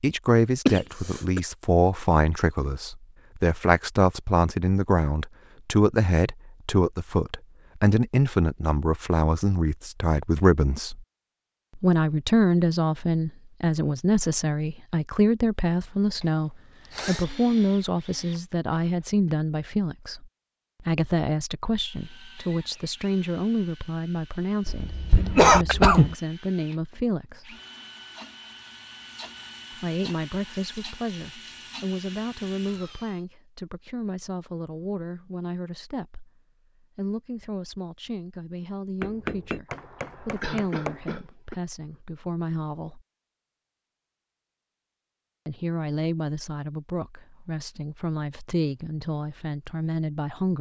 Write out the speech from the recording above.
Each grave is decked with at least 4 fine tricolors. There are flagstaffs planted in the ground, 2 at the head, 2 at the foot, and an infinite number of flowers and wreaths tied with ribbons. When I returned, as often as it was necessary, I cleared their path from the snow and performed those offices that I had seen done by Felix. Agatha asked a question, to which the stranger only replied by pronouncing, in a sweet accent, the name of Felix. I ate my breakfast with pleasure, and was about to remove a plank to procure myself a little water, when I heard a step, and looking through a small chink, I beheld a young creature, with a pail in her head, passing before my hovel. And here I lay by the side of a brook, resting from my fatigue until I felt tormented by hunger.